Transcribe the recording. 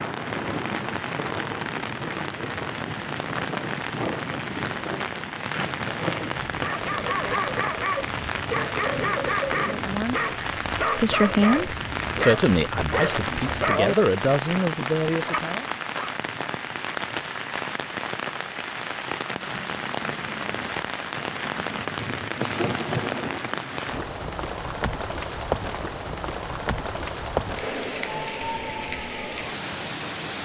Kiss your hand? Certainly, I might have pieced together a dozen of the various attire.